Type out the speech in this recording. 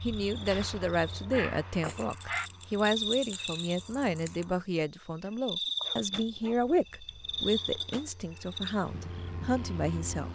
He knew that I should arrive today at 10 o'clock. He was waiting for me at 9 at the Barrière de Fontainebleau. He has been here a week, with the instinct of a hound, hunting by himself.